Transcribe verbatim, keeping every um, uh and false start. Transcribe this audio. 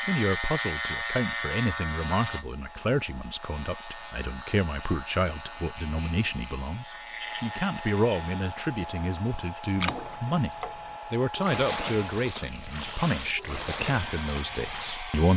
When you are puzzled to account for anything remarkable in a clergyman's conduct, I don't care, my poor child, to what denomination he belongs, you can't be wrong in attributing his motive to money. They were tied up to a grating and punished with the cat in those days. You want